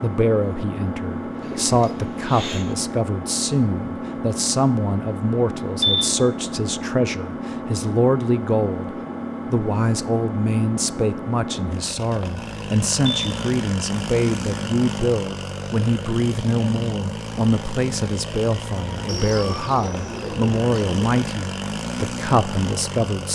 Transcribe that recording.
The barrow he entered, sought the cup, and discovered soon that someone of mortals had searched his treasure, his lordly gold. The wise old man spake much in his sorrow, and sent you greetings, and bade that ye build, when he breathed no more, on the place of his balefire, a barrow high, memorial mighty, the cup, and discovered